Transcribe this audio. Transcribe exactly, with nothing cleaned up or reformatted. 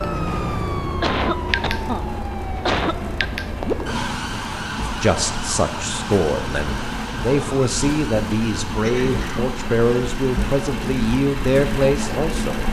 Just such scorn, and they foresee that these brave torchbearers will presently yield their place also.